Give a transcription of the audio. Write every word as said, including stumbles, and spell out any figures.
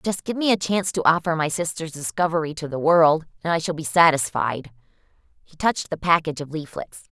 Just give me a chance to offer my sister's discovery to the world, and I shall be satisfied." He touched the package of leaflets.